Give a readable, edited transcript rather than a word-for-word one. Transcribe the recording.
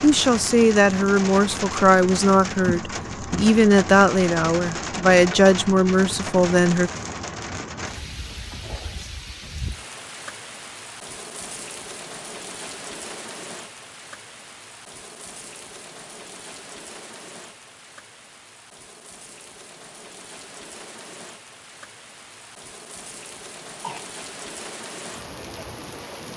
Who shall say that her remorseful cry was not heard, even at that late hour, by a judge more merciful than her?